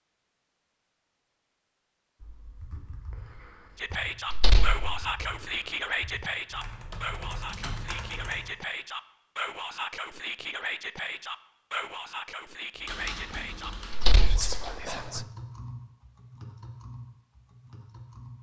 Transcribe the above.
page.